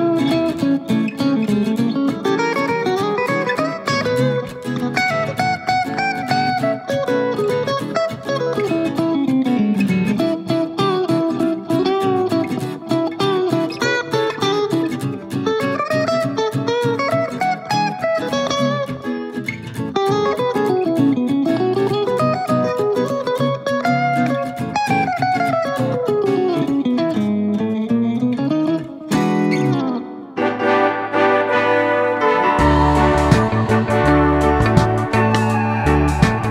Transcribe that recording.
(no speech)